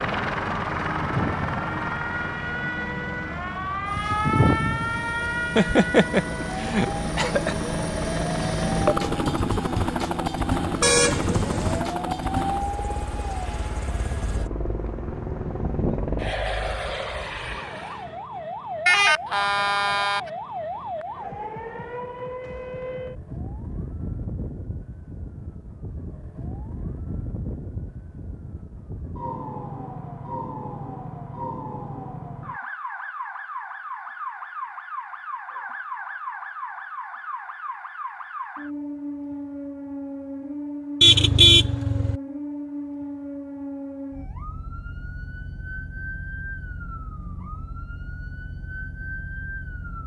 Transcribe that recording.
(no speech)